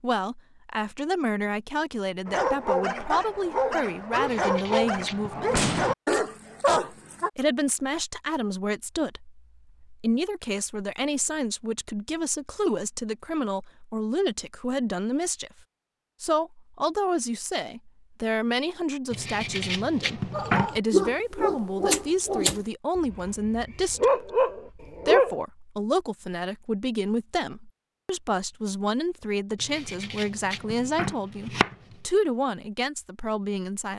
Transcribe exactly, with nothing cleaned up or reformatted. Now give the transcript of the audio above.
Well, after the murder, I calculated that Beppo would probably hurry rather than delay his movement. It had been smashed to atoms where it stood. In neither case were there any signs which could give us a clue as to the criminal or lunatic who had done the mischief. So, although, as you say, there are many hundreds of statues in London, it is very probable that these three were the only ones in that district. Therefore, a local fanatic would begin with them. His bust was one in three, the chances were exactly as I told you, two to one against the pearl being inside.